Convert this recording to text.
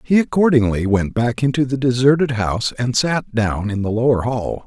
He accordingly went back into the deserted house and sat down in the lower hall.